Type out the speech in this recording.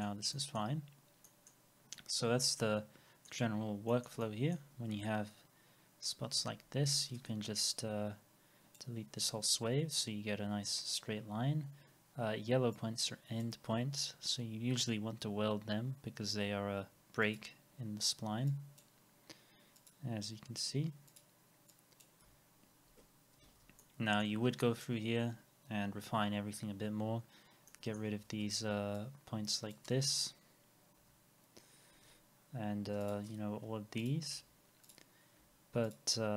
now this is fine. So that's the general workflow here. When you have spots like this, you can just delete this whole swathe so you get a nice straight line. Yellow points are end points, so you usually want to weld them because they are a break in the spline, as you can see. Now you would go through here and refine everything a bit more, get rid of these points like this, and you know, all of these, but